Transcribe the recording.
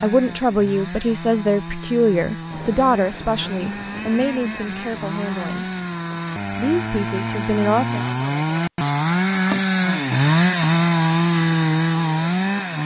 I wouldn't trouble you, but he says they're peculiar, the daughter especially, and may need some careful handling. These pieces have been an awful